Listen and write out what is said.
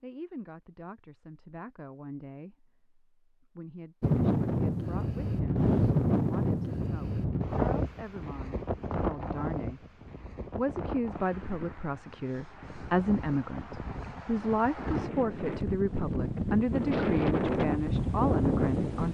They even got the doctor some tobacco one day, when he had finished what he had brought with him and wanted to smoke. Charles Evrémonde, called Darnay, was accused by the public prosecutor as an emigrant, whose life was forfeit to the Republic under the decree which banished all emigrants on